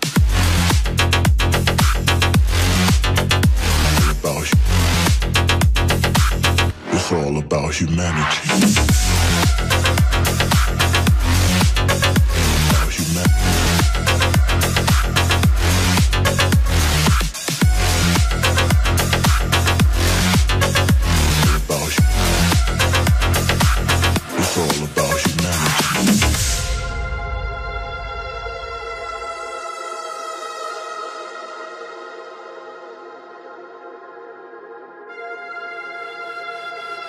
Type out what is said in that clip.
It's all about humanity.